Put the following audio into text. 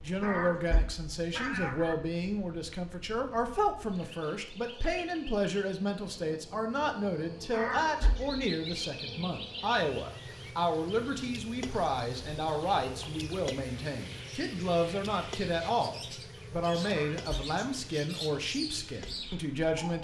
General organic sensations of well-being or discomfiture are felt from the first, but pain and pleasure as mental states are not noted till at or near the second month. Iowa. Our liberties we prize, and our rights we will maintain. Kid gloves are not kid at all, but are made of lambskin or sheepskin. To judgment